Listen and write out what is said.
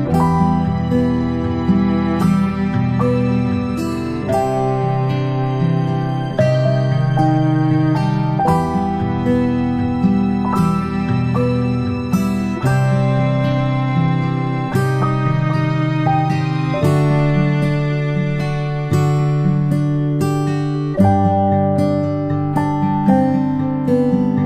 (no speech)